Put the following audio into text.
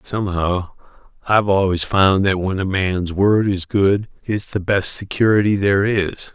Somehow, I've always found that when a man's word is good, it's the best security there is.